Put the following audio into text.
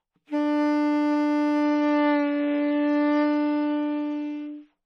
(no speech)